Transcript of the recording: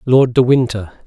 Lord de Winter